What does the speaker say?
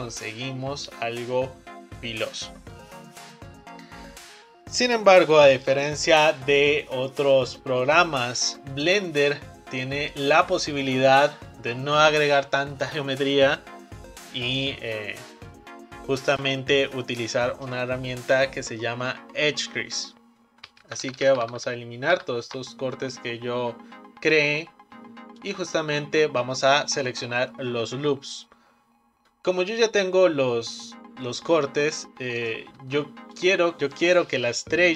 conseguimos algo filoso. Sin embargo, a diferencia de otros programas, Blender tiene la posibilidad de no agregar tanta geometría y justamente utilizar una herramienta que se llama Edge Crease. Así que vamos a eliminar todos estos cortes que yo creé y justamente vamos a seleccionar los loops. Como yo ya tengo los cortes, yo quiero que la estrella